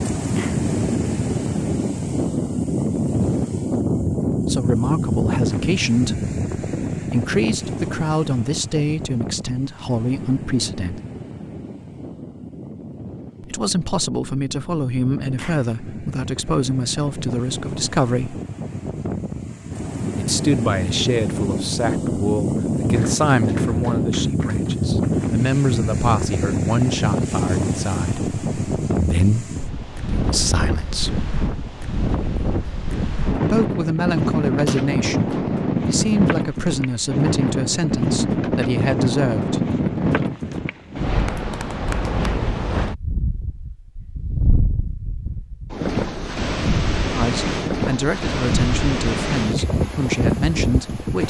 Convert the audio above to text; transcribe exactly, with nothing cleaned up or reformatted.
So remarkable has occasioned, increased the crowd on this day to an extent wholly unprecedented. It was impossible for me to follow him any further without exposing myself to the risk of discovery. It stood by a shed full of sacked wool, a consignment from one of the sheep ranches. The members of the posse heard one shot fired inside. Then, there was silence. He spoke with a melancholy resignation. He seemed like a prisoner submitting to a sentence that he had deserved. And directed her attention to the friends whom she had mentioned waiting